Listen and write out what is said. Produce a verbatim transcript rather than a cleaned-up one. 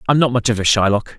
I'm not much of a Shylock.